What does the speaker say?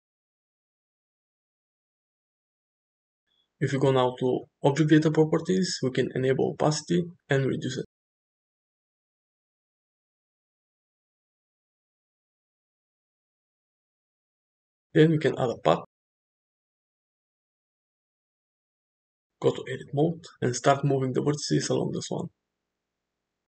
If we go now to object data properties, we can enable opacity and reduce it. Then we can add a path, go to edit mode and start moving the vertices along this one.